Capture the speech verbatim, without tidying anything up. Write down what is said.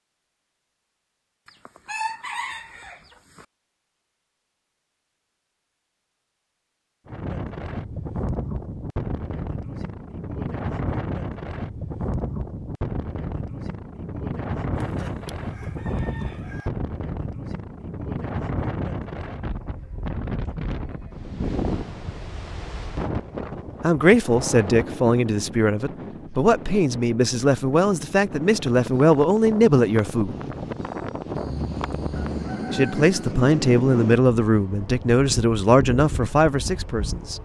I'm grateful, said Dick, falling into the spirit of it. But what pains me, Missus Leffingwell, is the fact that Mister Leffingwell will only nibble at your food. She had placed the pine table in the middle of the room, and Dick noticed that it was large enough for five or six persons.